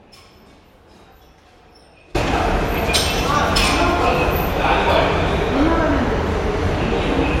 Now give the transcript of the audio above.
(no speech)